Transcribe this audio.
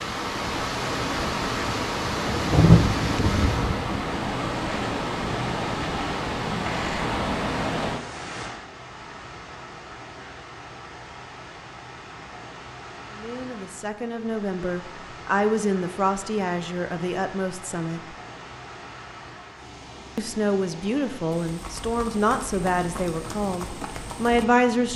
Noon of the 2nd of November, I was in the frosty azure of the utmost summit. The snow was beautiful and storms not so bad as they were called. My advisors